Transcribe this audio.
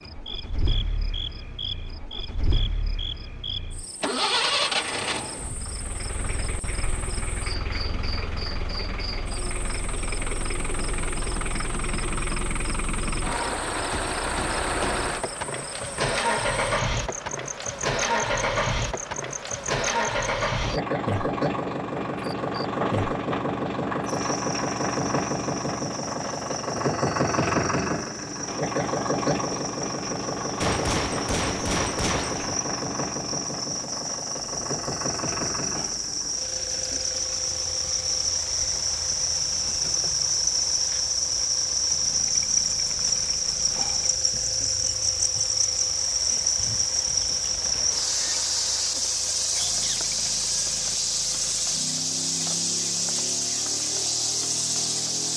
(no speech)